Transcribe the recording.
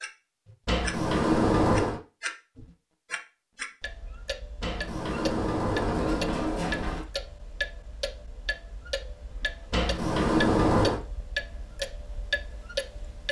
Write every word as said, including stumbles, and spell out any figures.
(no speech)